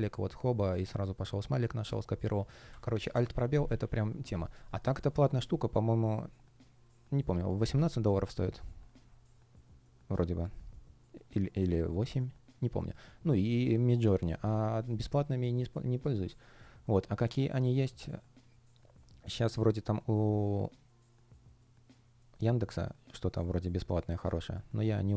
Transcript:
вот хоба, и сразу пошел смайлик, нашел, скопировал. Короче, альт-пробел — это прям тема. А так это платная штука, по-моему, не помню, $18 стоит. Вроде бы. Или 8, не помню. Ну и Midjourney. А бесплатными не пользуюсь. Вот. А какие они есть? Сейчас вроде там у Яндекса что-то вроде бесплатное, хорошее. Но я не